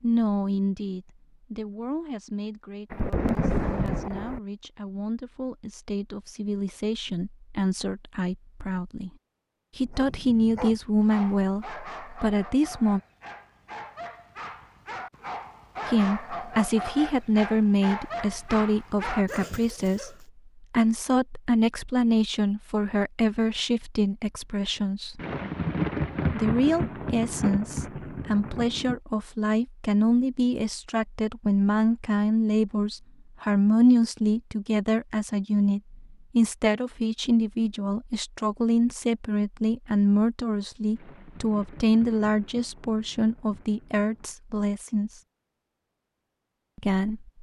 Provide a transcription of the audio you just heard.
No, indeed. The world has made great progress and has now reached a wonderful state of civilization, answered I proudly. He thought he knew this woman well, but at this moment him as if he had never made a study of her caprices and sought an explanation for her ever-shifting expressions. The real essence and pleasure of life can only be extracted when mankind labors harmoniously together as a unit, instead of each individual struggling separately and murderously to obtain the largest portion of the earth's blessings. Again,